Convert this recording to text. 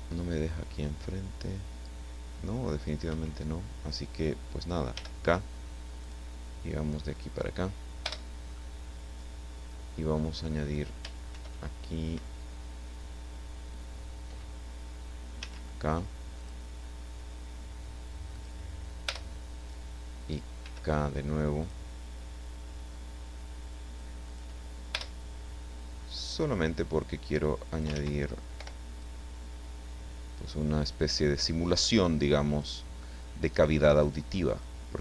No me deja aquí enfrente. No, definitivamente no. Así que pues nada, acá. Y vamos de aquí para acá. Y vamos a añadir aquí, acá y acá de nuevo. Solamente porque quiero añadir pues una especie de simulación, digamos, de cavidad auditiva.